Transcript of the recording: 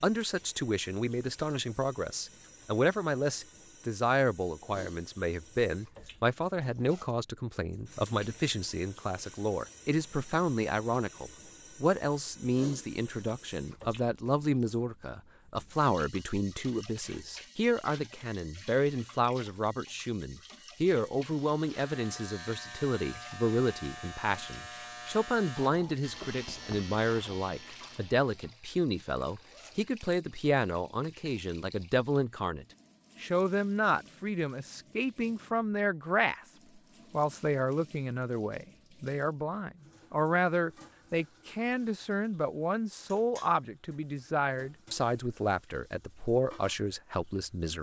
Under such tuition we made astonishing progress, and whatever my less desirable acquirements may have been, my father had no cause to complain of my deficiency in classic lore. It is profoundly ironical. What else means the introduction of that lovely mazurka, a flower between two abysses? Here are the canon buried in flowers of Robert Schumann. Here overwhelming evidences of versatility, virility, and passion. Chopin blinded his critics and admirers alike. A delicate, puny fellow, he could play the piano on occasion like a devil incarnate. Show them not freedom escaping from their grasp, whilst they are looking another way. They are blind, or rather, they can discern but one sole object to be desired. Sides with laughter at the poor usher's helpless misery.